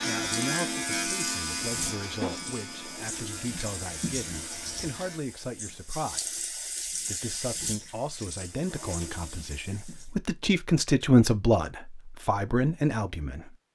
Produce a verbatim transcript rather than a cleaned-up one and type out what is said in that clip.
Now, the analysis of spacing that led to the result, which, after the details I've given, can hardly excite your surprise, is this substance also is identical in composition with the chief constituents of blood, fibrin and albumin.